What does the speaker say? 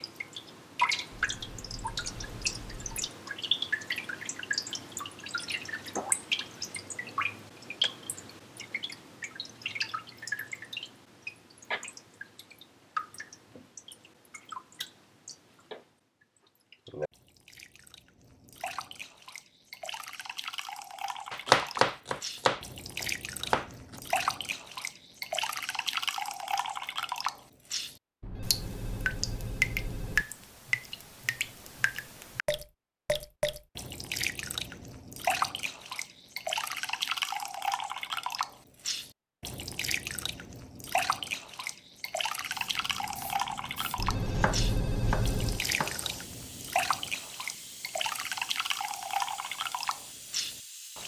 (no speech)